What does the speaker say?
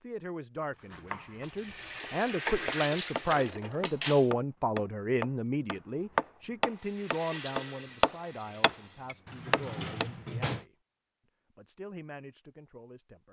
theater was darkened when she entered, and a quick glance apprising her that no one followed her in immediately, she continued on down one of the side aisles and passed through the doorway into the alley. But still he managed to control his temper.